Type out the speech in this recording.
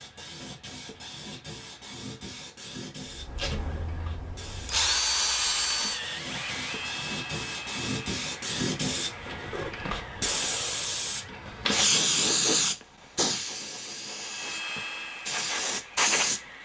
(no speech)